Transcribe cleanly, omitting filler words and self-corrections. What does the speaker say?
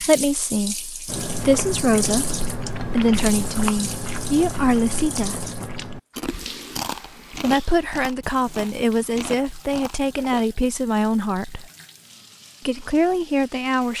Let me see. This is Rosa. And then turning to me, you are Lisita. When I put her in the coffin, it was as if they had taken out a piece of my own heart. I could clearly hear the hours